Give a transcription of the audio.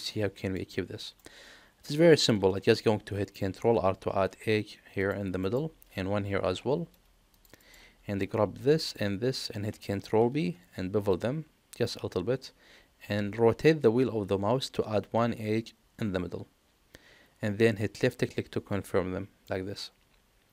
see how can we achieve this. It's very simple. I'm just going to hit Ctrl+R to add edge here in the middle and one here as well, and grab this and hit Ctrl+B and bevel them just a little bit and rotate the wheel of the mouse to add one edge in the middle, and then hit left click to confirm them like this.